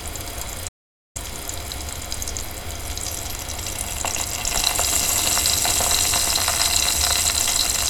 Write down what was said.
(no speech)